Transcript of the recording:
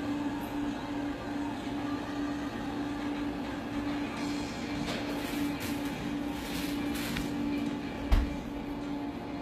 (no speech)